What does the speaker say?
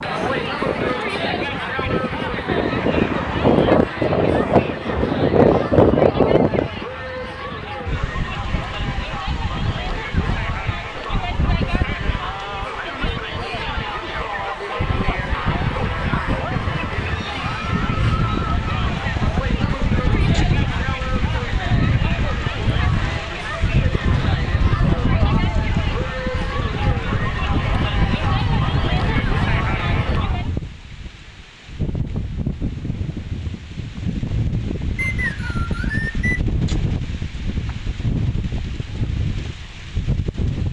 (no speech)